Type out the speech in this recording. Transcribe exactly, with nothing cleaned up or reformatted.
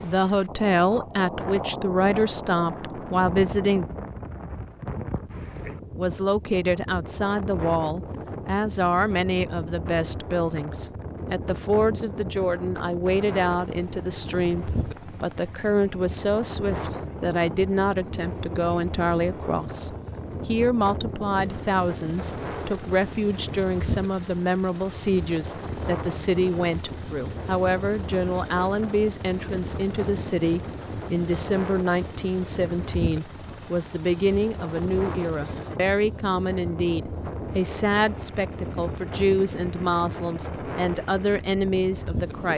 The hotel at which the writer stopped while visiting was located outside the wall, as are many of the best buildings. At the fords of the Jordan I waded out into the stream, but the current was so swift that I did not attempt to go entirely across. Here multiplied thousands took refuge during some of the memorable sieges that the city went through. However, General Allenby's entrance into the city in December nineteen seventeen was the beginning of a new era. Very common indeed, a sad spectacle for Jews and Moslems and other enemies of the Christ.